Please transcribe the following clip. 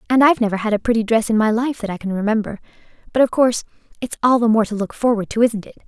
And I've never had a pretty dress in my life that I can remember. But of course, it's all the more to look forward to, isn't it?